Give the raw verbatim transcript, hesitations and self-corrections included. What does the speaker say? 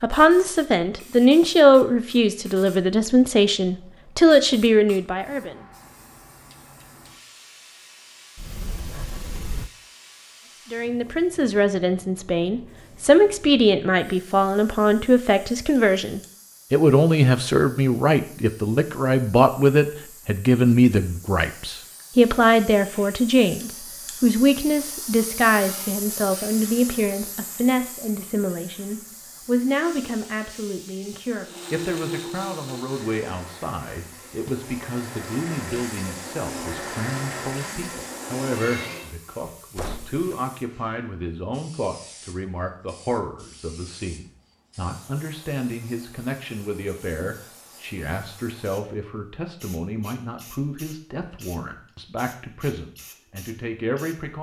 Upon this event, the nuncio refused to deliver the dispensation till it should be renewed by Urban. During the prince's residence in Spain, some expedient might be fallen upon to effect his conversion. It would only have served me right if the liquor I bought with it had given me the gripes. He applied therefore to James, whose weakness, disguised to himself under the appearance of finesse and dissimulation, was now become absolutely incurable. If there was a crowd on the roadway outside, it was because the gloomy building itself was crammed full of people. However, Lecoq was too occupied with his own thoughts to remark the horrors of the scene. Not understanding his connection with the affair, she asked herself if her testimony might not prove his death warrant back to prison, and to take every precaution